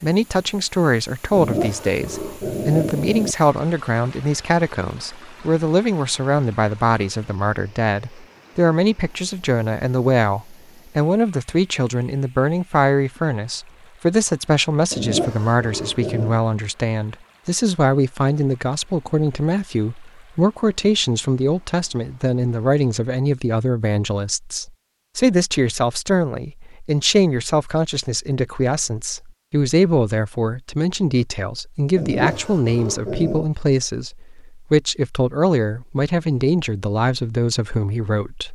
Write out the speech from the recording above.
Many touching stories are told of these days, and of the meetings held underground in these catacombs, where the living were surrounded by the bodies of the martyred dead. There are many pictures of Jonah and the whale, and one of the 3 children in the burning fiery furnace, for this had special messages for the martyrs, as we can well understand. This is why we find in the Gospel according to Matthew more quotations from the Old Testament than in the writings of any of the other evangelists. Say this to yourself sternly, and shame your self-consciousness into quiescence. He was able, therefore, to mention details and give the actual names of people and places, which, if told earlier, might have endangered the lives of those of whom he wrote.